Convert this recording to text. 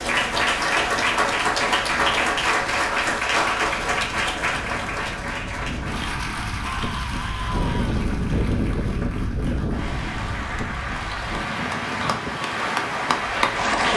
(no speech)